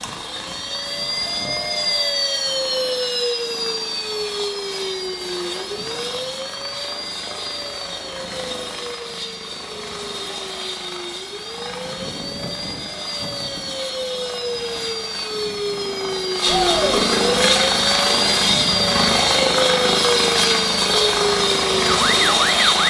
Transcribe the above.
(no speech)